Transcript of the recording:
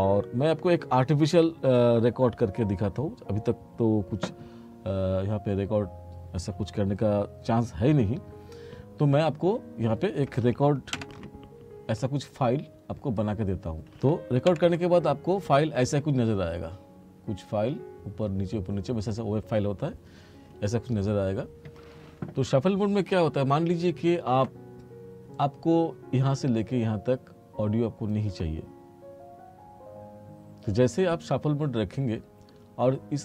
और मैं आपको एक आर्टिफिशियल रिकॉर्ड करके दिखाता हूँ। अभी तक तो कुछ यहाँ पे रिकॉर्ड ऐसा कुछ करने का चांस है ही नहीं, तो मैं आपको यहाँ पे एक रिकॉर्ड ऐसा कुछ फाइल आपको बना के देता हूँ। तो रिकॉर्ड करने के बाद आपको फाइल ऐसा कुछ नज़र आएगा, कुछ फाइल ऊपर नीचे वैसे वेब फाइल होता है, ऐसा कुछ नज़र आएगा। तो शफल मोड में क्या होता है, मान लीजिए कि आपको यहाँ से लेके यहाँ तक ऑडियो आपको नहीं चाहिए, तो जैसे आप शफल मोड रखेंगे और इस